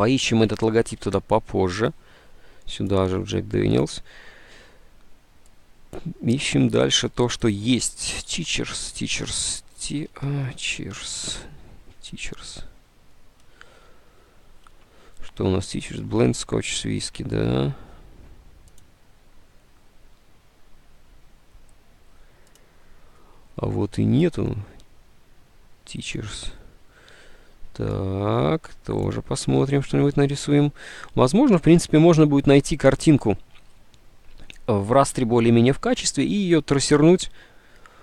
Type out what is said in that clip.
Поищем этот логотип туда попозже. Сюда же Джек Дэниелс. Ищем дальше то, что есть. Teachers. Что у нас? Teachers, Blend, Scotch, Whisky, да. А вот и нету. Teachers. Так, тоже посмотрим, что-нибудь нарисуем. Возможно, в принципе, можно будет найти картинку в растре более-менее в качестве и ее трассернуть